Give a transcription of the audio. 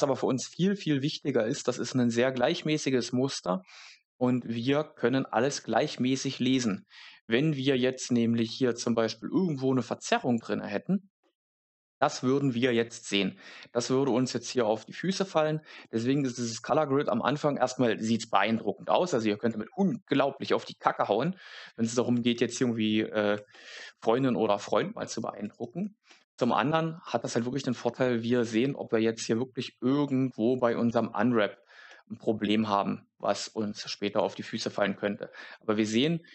aber für uns viel, viel wichtiger ist, das ist ein sehr gleichmäßiges Muster und wir können alles gleichmäßig lesen. Wenn wir jetzt nämlich hier zum Beispiel irgendwo eine Verzerrung drin hätten, das würden wir jetzt sehen. Das würde uns jetzt hier auf die Füße fallen. Deswegen ist dieses Color Grid am Anfang erstmal, sieht es beeindruckend aus. Also ihr könnt damit unglaublich auf die Kacke hauen, wenn es darum geht, jetzt irgendwie Freundin oder Freund mal zu beeindrucken. Zum anderen hat das halt wirklich den Vorteil, wir sehen, ob wir jetzt hier wirklich irgendwo bei unserem Unwrap ein Problem haben, was uns später auf die Füße fallen könnte. Aber wir sehen,